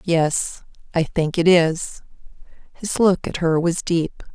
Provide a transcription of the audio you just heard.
Yes, I think it is. His look at her was deep.